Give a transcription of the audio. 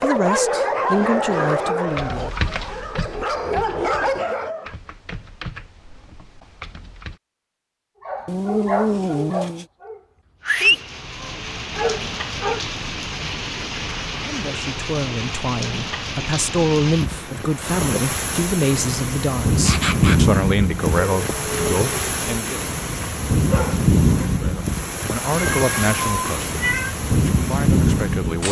For the rest, England arrived to Volhynia. And as she twirl and twine, a pastoral nymph of good family, through the mazes of the dance. Suddenly in the Corrado Globe, an article of national custom, which combined unexpectedly well